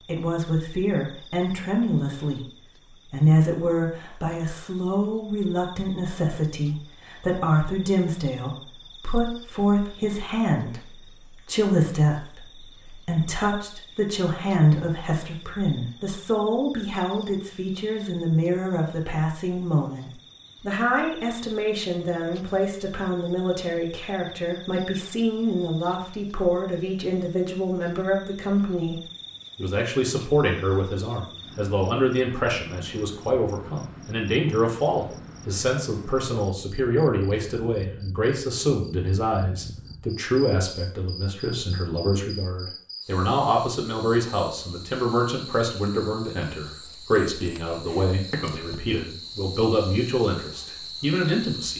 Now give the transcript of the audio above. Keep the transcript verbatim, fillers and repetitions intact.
It was with fear, and tremulously, and as it were by a slow, reluctant necessity, that Arthur Dimmesdale put forth his hand, chill as death, and touched the chill hand of Hester Prynne. The soul beheld its features in the mirror of the passing moment. The high estimation then placed upon the military character might be seen in the lofty port of each individual member of the company. He was actually supporting her with his arm, as though under the impression that she was quite overcome, and in danger of falling. His sense of personal superiority wasted away, and Grace assumed in his eyes the true aspect of a mistress in her lover's regard. They were now opposite Milbury's house, and the timber merchant pressed Winterbourne to enter. Grace being out of the way, frequently repeated, will build up mutual interest, even an intimacy,